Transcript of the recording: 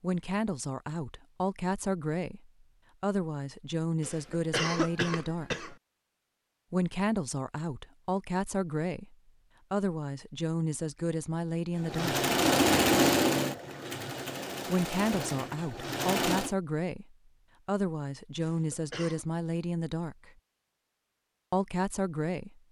When candles are out, all cats are grey. Otherwise, Joan is as good as my lady in the dark. When candles are out, all cats are grey. Otherwise, Joan is as good as my lady in the dark. When candles are out, all cats are grey. Otherwise, Joan is as good as my lady in the dark. All cats are grey.